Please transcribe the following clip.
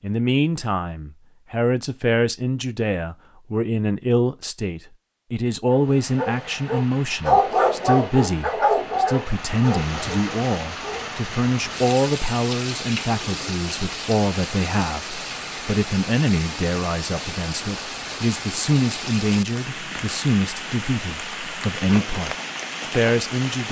In the meantime, Herod's affairs in Judea were in an ill state. It is always in action and motion, still busy, still pretending to do all, to furnish all the powers and faculties with all that they have. But if an enemy dare rise up against it, it is the soonest endangered, the soonest defeated, of any part. Affairs in Judea